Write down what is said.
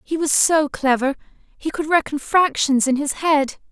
He was so clever, he could reckon fractions in his head.